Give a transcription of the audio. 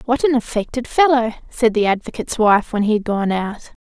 "What an affected fellow," said the advocate's wife when he had gone out.